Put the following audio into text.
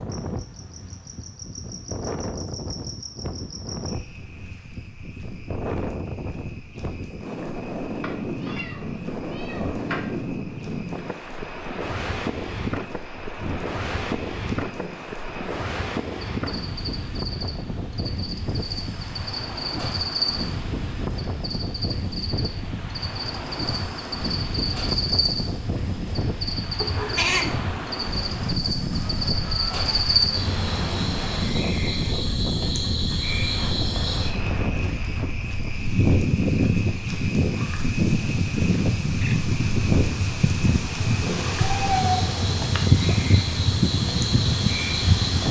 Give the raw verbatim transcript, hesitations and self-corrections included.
(no speech)